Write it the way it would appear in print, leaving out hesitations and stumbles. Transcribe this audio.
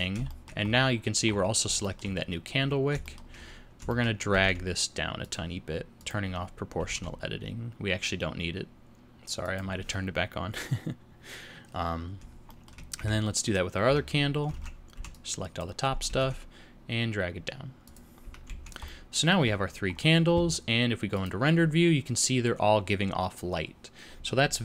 And now you can see we're also selecting that new candle wick. We're going to drag this down a tiny bit, turning off proportional editing. We actually don't need it. Sorry, I might have turned it back on. And then let's do that with our other candle. Select all the top stuff and drag it down. So now we have our 3 candles, and if we go into rendered view, you can see they're all giving off light. So that's